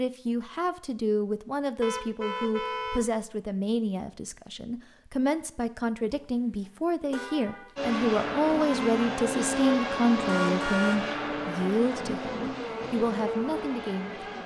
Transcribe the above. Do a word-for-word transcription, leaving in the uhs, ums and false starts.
If you have to do with one of those people who, possessed with a mania of discussion, commence by contradicting before they hear, and who are always ready to sustain the contrary opinion, yield to him. You will have nothing to gain with him.